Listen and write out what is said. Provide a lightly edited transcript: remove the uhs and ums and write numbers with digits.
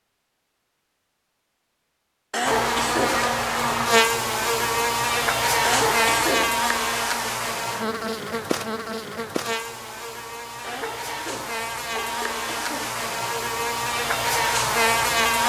(no speech)